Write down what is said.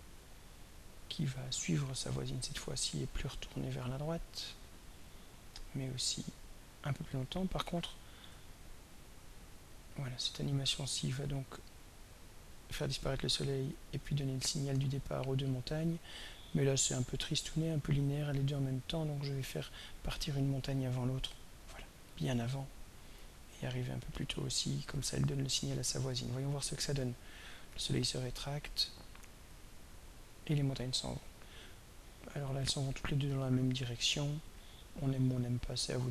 qui va suivre sa voisine cette fois-ci et plus retourner vers la droite, mais aussi un peu plus longtemps. Par contre, voilà, cette animation-ci va donc faire disparaître le soleil et puis donner le signal du départ aux deux montagnes. Mais là c'est un peu tristouné, un peu linéaire les deux en même temps, donc je vais faire partir une montagne avant l'autre, voilà, bien avant, et arriver un peu plus tôt aussi, comme ça elle donne le signal à sa voisine. Voyons voir ce que ça donne. Le soleil se rétracte et les montagnes s'en vont. Alors là elles s'en vont toutes les deux dans la même direction. On aime ou on n'aime pas, c'est à vous